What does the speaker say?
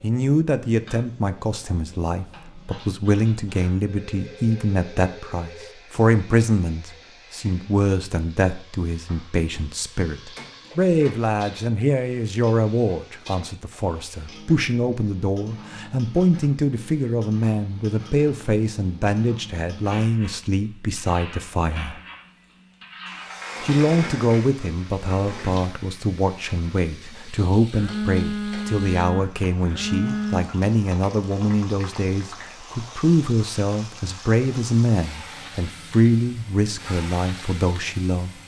He knew that the attempt might cost him his life, but was willing to gain liberty even at that price, for imprisonment seemed worse than death to his impatient spirit. "Brave lads, and here is your reward," answered the forester, pushing open the door and pointing to the figure of a man with a pale face and bandaged head lying asleep beside the fire. She longed to go with him, but her part was to watch and wait, to hope and pray, till the hour came when she, like many another woman in those days, could prove herself as brave as a man and freely risk her life for those she loved.